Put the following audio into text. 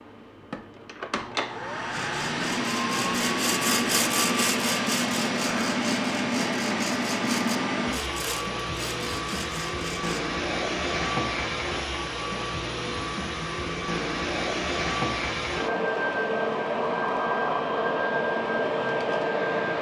(no speech)